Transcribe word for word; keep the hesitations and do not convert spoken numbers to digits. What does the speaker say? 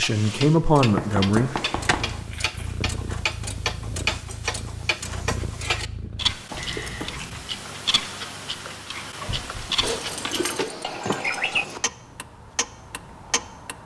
came upon Montgomery.